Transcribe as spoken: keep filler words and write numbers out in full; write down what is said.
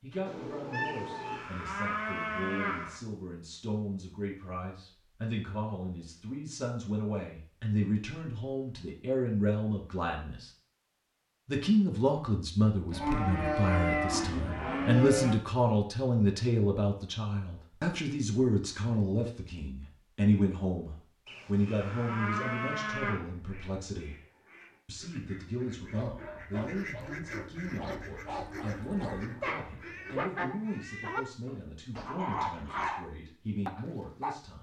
He got the brown horse, and a sack full of gold and silver and stones of great price. And then Conall and his three sons went away, and they returned home to the Erin realm of gladness. The king of Lochlin's mother was putting on a fire at this time, and listened to Conall telling the tale about the child. After these words, Conall left the king, and he went home. When he got home, he was under much trouble and perplexity. He perceived that the gillies were gone. They laid hands of the king on the horse, and one of them died. And with the noise that the horse made on the two former times was great, he made more this time.